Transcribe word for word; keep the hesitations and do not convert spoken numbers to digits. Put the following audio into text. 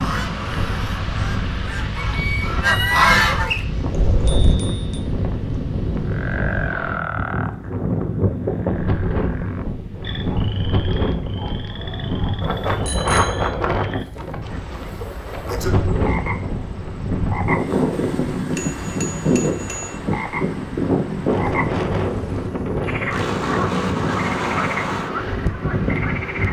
(no speech)